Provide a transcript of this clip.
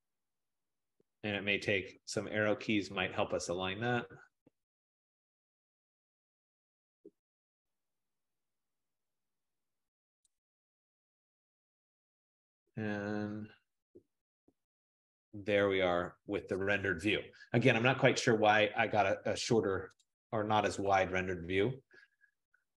And it may take some arrow keys might help us align that. And there we are with the rendered view. Again, I'm not quite sure why I got a shorter or not as wide rendered view.